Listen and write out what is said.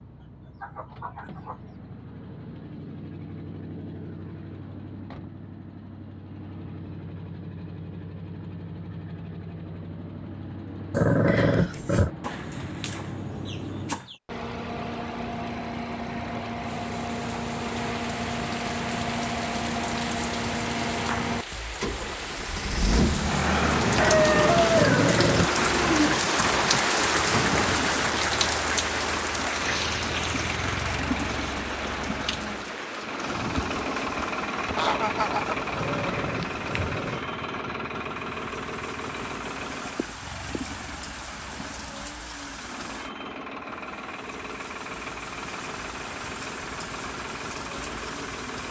(no speech)